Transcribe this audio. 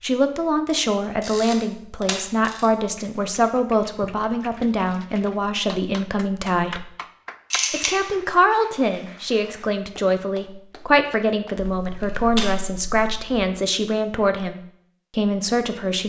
She looked along the shore at the landing place not far distant where several boats were bobbing up and down in the wash of the incoming tide. "It's Captain Carleton!" she exclaimed joyfully, quite forgetting for the moment her torn dress and scratched hands as she ran toward him. Came in search of her she